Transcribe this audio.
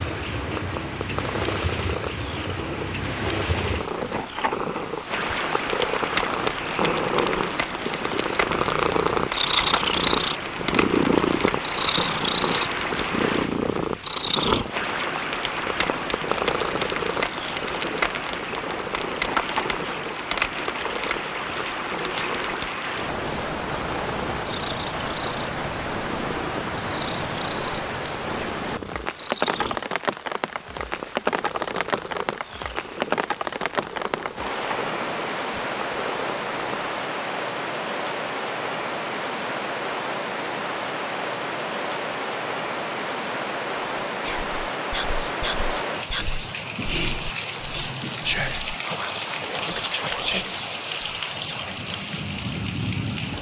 Share, comments, subscribe, changes.